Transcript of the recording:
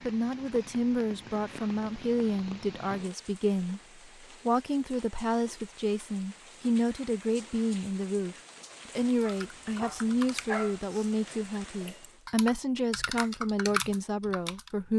But not with the timbers brought from Mount Pelion did Argus begin. Walking through the palace with Jason, he noted a great beam in the roof. At any rate, I have some news for you that will make you happy. A messenger has come from my Lord Genzaburo, for whom